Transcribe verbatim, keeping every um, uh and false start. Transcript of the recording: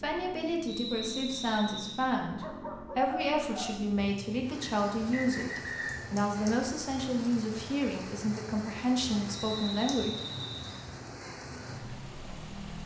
When the ability to perceive sounds is found, every effort should be made to lead the child to use it, and as the most essential use of hearing is in the comprehension of spoken language,